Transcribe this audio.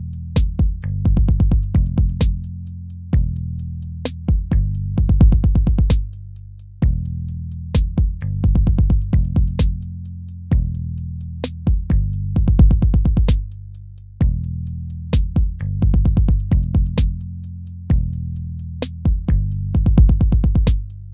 (no speech)